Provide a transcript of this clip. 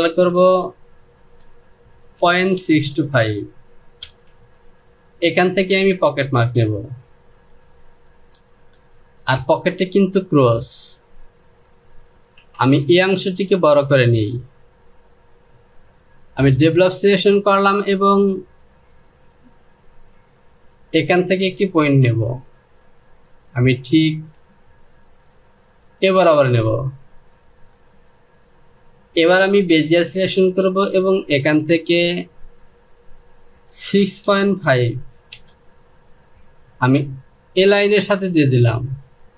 করব 0.625 এখান থেকে আমি পকেট মার্ক নেব আর পকেটে কিন্তু ক্রস আমি এই অংশটিকে বড় করে নিই আমি ডেভেলপ সিলেকশন করলাম এবং এখান থেকে একটি পয়েন্ট নেব আমি ঠিক এবার আবার নেব এবার আমি বেজিয়ার সিলেকশন করব এবং এখান থেকে 6.5 আমি এই লাইনের সাথে দিয়ে দিলাম